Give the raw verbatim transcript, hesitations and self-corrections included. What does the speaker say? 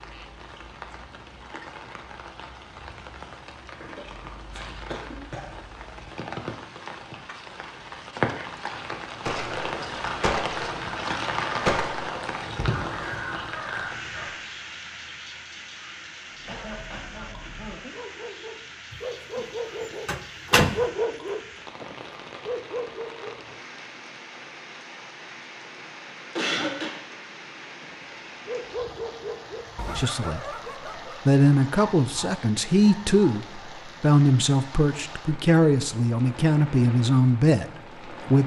That in a couple of seconds he, too, found himself perched precariously on the canopy of his own bed.